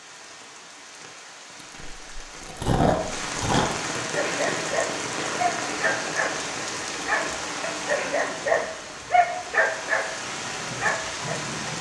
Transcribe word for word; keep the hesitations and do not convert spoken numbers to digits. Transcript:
(no speech)